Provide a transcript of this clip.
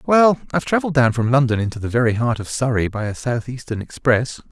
Well, I've travelled down from London into the very heart of Surrey by a South Eastern Express.